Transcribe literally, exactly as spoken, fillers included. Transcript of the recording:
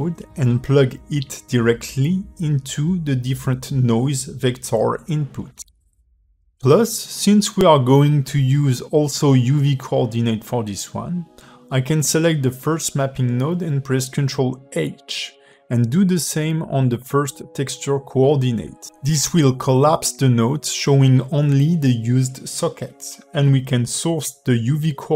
and plug it directly into the different noise vector input. Plus, since we are going to use also U V coordinate for this one, I can select the first mapping node and press control H, and do the same on the first texture coordinate. This will collapse the nodes, showing only the used sockets, and we can source the U V coordinate